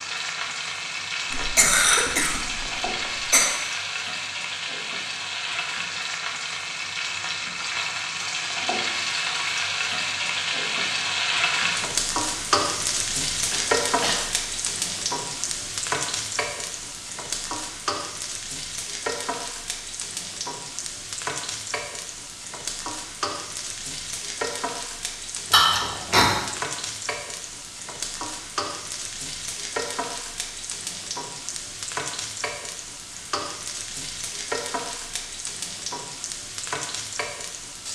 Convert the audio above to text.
(no speech)